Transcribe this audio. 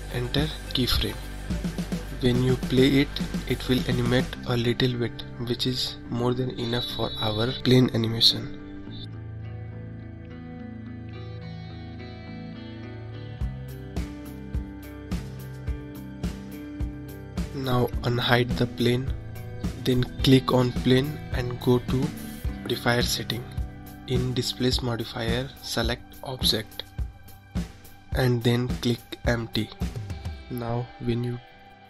Enter keyframe. When you play it, it will animate a little bit, which is more than enough for our plane animation. Now unhide the plane, then click on plane and go to modifier setting. In displace modifier, select object and then click empty. Now when you